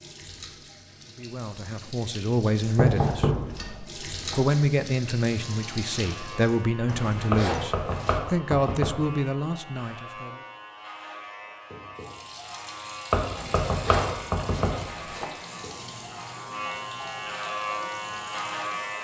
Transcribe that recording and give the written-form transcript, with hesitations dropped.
It would be well to have horses always in readiness, for when we get the information which we seek, there will be no time to lose. Thank God this will be the last night of her.